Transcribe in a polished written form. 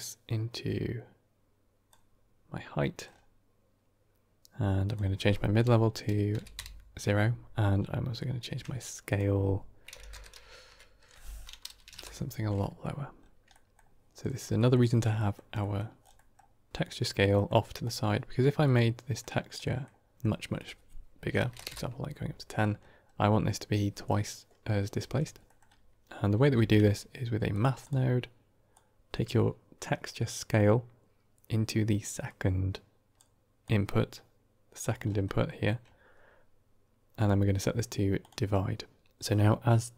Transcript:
x into my height, and I'm going to change my mid-level to 0, and I'm also going to change my scale to something a lot lower. So this is another reason to have our texture scale off to the side, because if I made this texture much bigger, for example like going up to 10, I want this to be twice as displaced. And the way that we do this is with a math node. Take your texture scale into the second input here, and then we're going to set this to divide. So now as